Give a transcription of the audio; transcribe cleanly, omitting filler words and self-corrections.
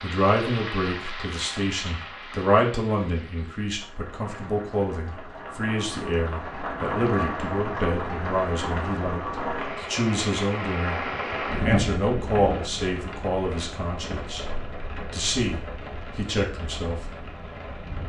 Driving a break to the station. The ride to London increased but comfortable clothing, free as the air, at liberty to go to bed and rise when he liked, to choose his own dinner, to answer no call save the call of his conscience. To see, he checked himself.